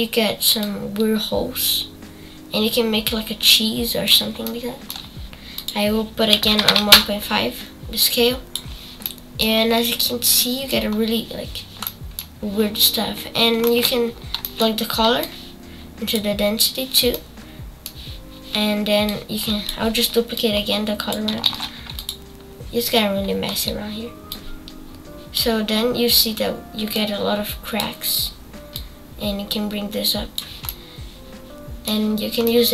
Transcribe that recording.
You get some weird holes, and you can make like a cheese or something like that. I will put again on 1.5 the scale, and as you can see, you get a really like weird stuff. And you can plug the color into the density too, and then you can. I'll just duplicate again the color map. It's getting really messy around here. So then you see that you get a lot of cracks, and you can bring this up, and you can use